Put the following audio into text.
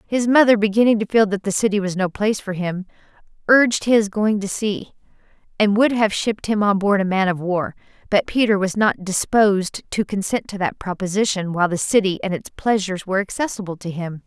His mother, beginning to feel that the city was no place for him, urged his going to sea, and would have shipped him on board a man of war, but Peter was not disposed to consent to that proposition while the city and its pleasures were accessible to him.